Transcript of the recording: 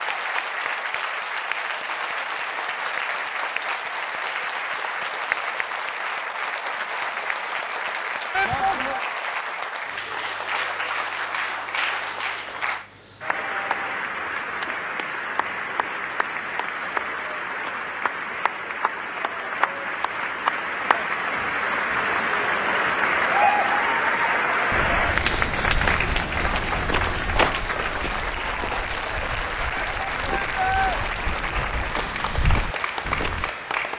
(no speech)